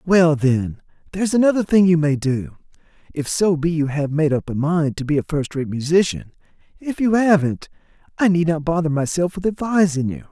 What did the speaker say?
Well then, there's another thing you may do, if so be you have made up a mind to be a first-rate musician. If you haven't, I need not bother myself with advising you.